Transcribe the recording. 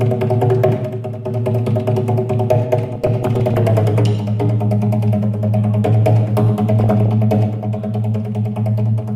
(no speech)